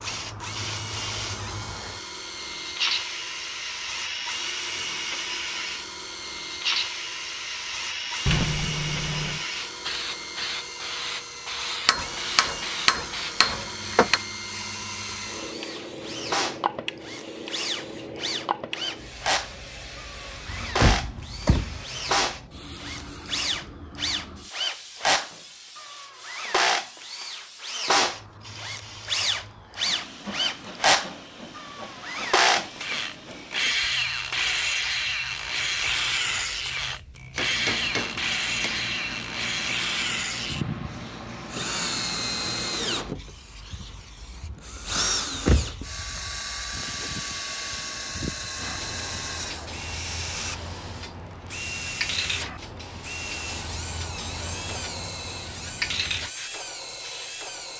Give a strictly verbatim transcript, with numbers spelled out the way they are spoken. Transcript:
(no speech)